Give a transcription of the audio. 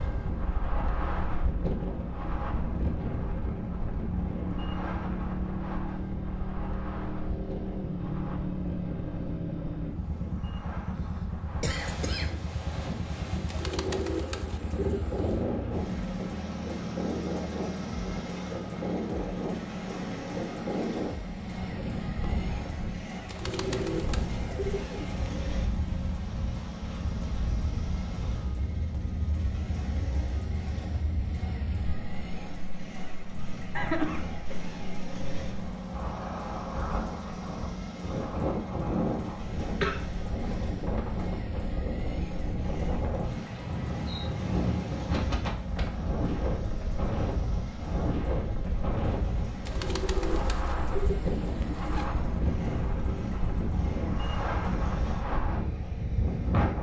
(no speech)